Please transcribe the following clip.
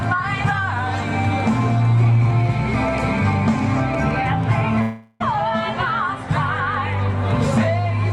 (no speech)